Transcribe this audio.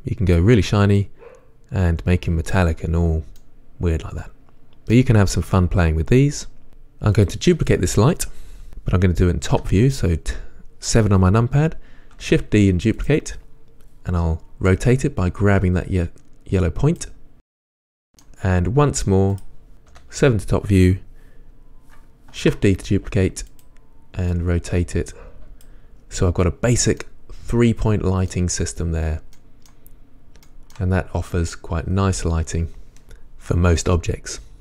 You can go really shiny and make him metallic and all weird like that. But you can have some fun playing with these. I'm going to duplicate this light, but I'm going to do it in top view, so 7 on my numpad, Shift D and duplicate, and I'll rotate it by grabbing that yellow point. And once more, 7 to top view, Shift D to duplicate, and rotate it. So I've got a basic 3-point lighting system there, and that offers quite nice lighting for most objects.